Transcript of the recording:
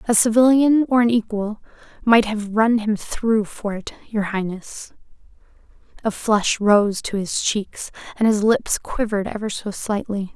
A civilian or an equal might have run him through for it, Your Highness." A flush rose to his cheeks, and his lips quivered ever so slightly.